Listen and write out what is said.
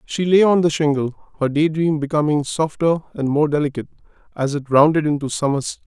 She lay on the shingle, her daydream becoming softer and more delicate as it rounded into summer